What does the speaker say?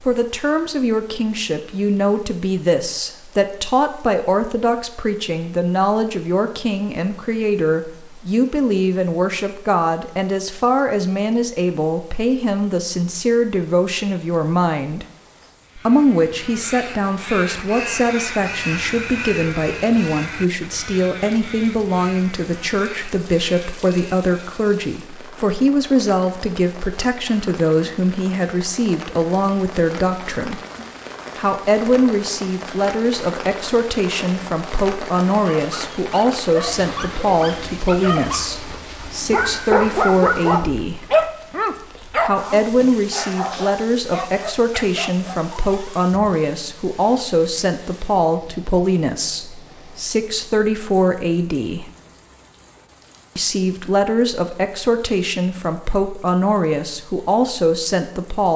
For the terms of your kingship you know to be this, that taught by orthodox preaching the knowledge of your King and Creator, you believe and worship God, and as far as man is able, pay Him the sincere devotion of your mind. Among which he set down first what satisfaction should be given by anyone who should steal anything belonging to the church, the bishop, or the other clergy. For he was resolved to give protection to those whom he had received along with their doctrine. How Edwin received letters of exhortation from Pope Honorius, who also sent the Paul to Paulinus. 634 A.D. How Edwin received letters of exhortation from Pope Honorius, who also sent the Paul to Paulinus. 634 A.D. Received letters of exhortation from Pope Honorius, who also sent the Paul